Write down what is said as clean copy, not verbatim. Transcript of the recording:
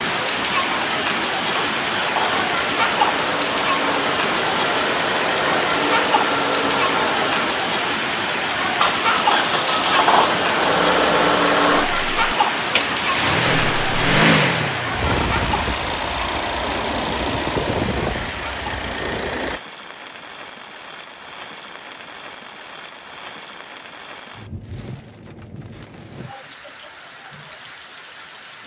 (no speech)